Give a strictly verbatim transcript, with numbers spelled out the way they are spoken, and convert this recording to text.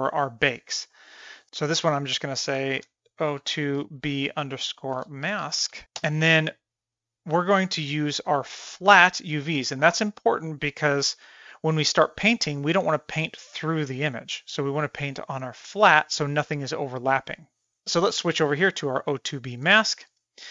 our bakes. So this one I'm just going to say O two B underscore mask, and then we're going to use our flat U Vs, and that's important because when we start painting, we don't want to paint through the image. So we want to paint on our flat so nothing is overlapping. So let's switch over here to our O two B mask.